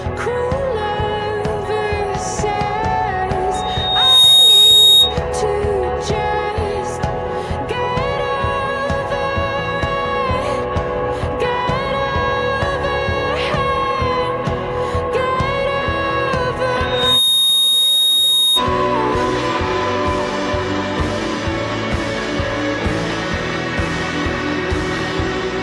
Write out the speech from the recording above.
(no speech)